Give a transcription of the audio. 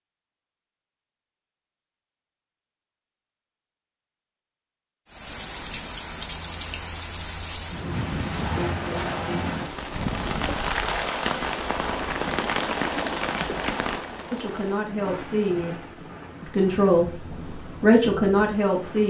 Rachel could not help seeing it. Control. Rachel could not help seeing